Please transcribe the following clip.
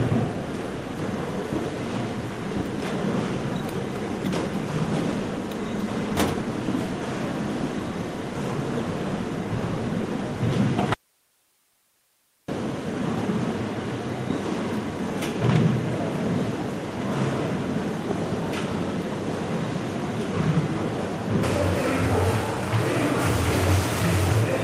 (no speech)